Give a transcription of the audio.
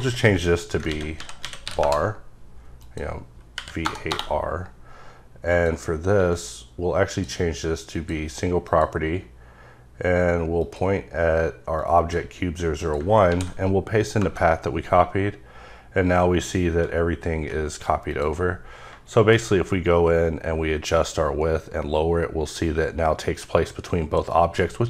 Just change this to be bar, you know, VAR. And for this, we'll actually change this to be single property, and we'll point at our object cube 001, and we'll paste in the path that we copied. And now we see that everything is copied over. So basically, if we go in and we adjust our width and lower it, we'll see that it now takes place between both objects, which